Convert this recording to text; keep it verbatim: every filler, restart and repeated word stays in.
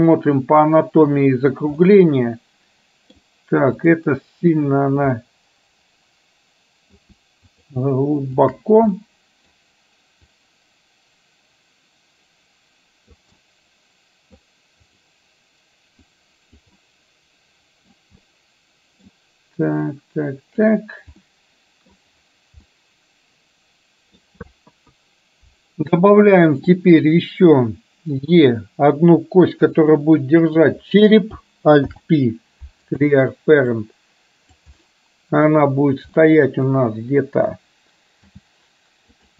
Смотрим по анатомии закругления. Так, это сильно она глубоко. Так, так, так. Добавляем теперь еще Е, одну кость, которая будет держать череп, Alt-P, Clear Parent. Она будет стоять у нас где-то